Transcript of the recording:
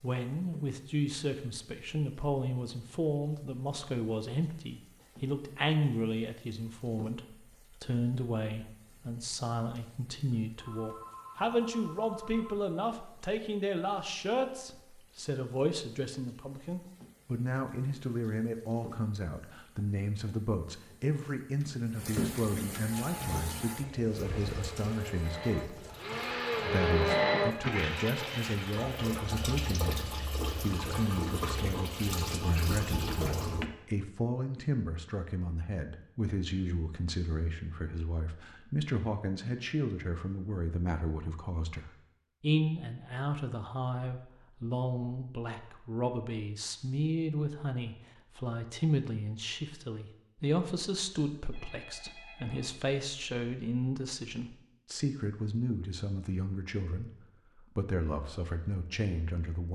When, with due circumspection, Napoleon was informed that Moscow was empty, he looked angrily at his informant, turned away, and silently continued to walk. "Haven't you robbed people enough, taking their last shirts?" said a voice addressing the publican. But now, in his delirium, it all comes out. The names of the boats, every incident of the explosion, and likewise the details of his astonishing escape. That is, up to where, just as a wall boat was approaching him, he was clinging with a small field to burn records. A falling timber struck him on the head. With his usual consideration for his wife, Mr. Hawkins had shielded her from the worry the matter would have caused her. In and out of the hive, long black robber bees, smeared with honey, fly timidly and shiftily. The officer stood perplexed, and his face showed indecision. Secret was new to some of the younger children, but their love suffered no change under the